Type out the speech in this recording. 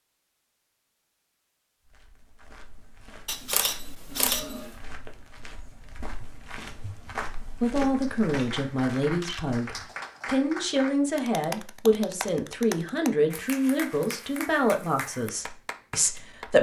With all the courage of my lady's pug, 10 shillings a head would have sent 300 true Liberals to the ballot boxes.